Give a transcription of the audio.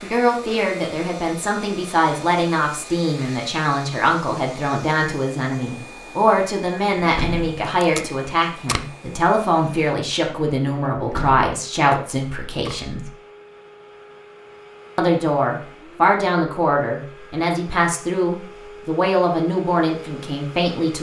The girl feared that there had been something besides letting off steam in the challenge her uncle had thrown down to his enemy, or to the men that enemy hired to attack him. The telephone fairly shook with innumerable cries, shouts, and imprecations. Another door, far down the corridor, and as he passed through, the wail of a newborn infant came faintly to